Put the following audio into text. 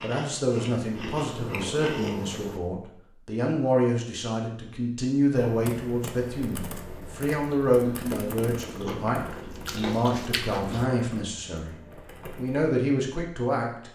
But as there was nothing positively certain in this report, the young warriors decided to continue their way towards Bethune, free on the road to diverge to the right and march to Calvin if necessary. We know that he was quick to act,